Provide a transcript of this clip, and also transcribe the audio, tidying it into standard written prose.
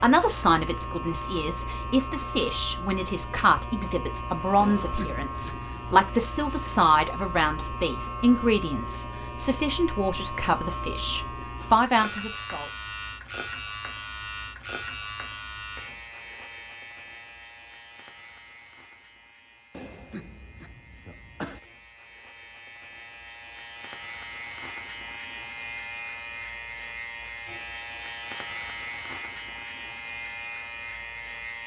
Another sign of its goodness is if the fish, when it is cut, exhibits a bronze appearance, like the silver side of a round of beef. Ingredients: sufficient water to cover the fish, 5 ounces of salt,